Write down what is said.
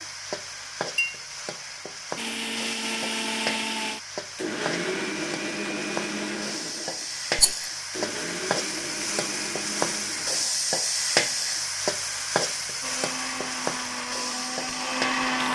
(no speech)